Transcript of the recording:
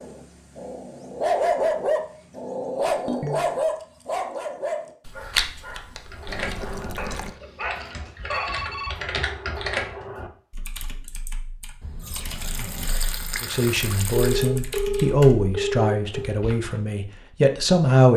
Conversation bores him. He always strives to get away from me, yet somehow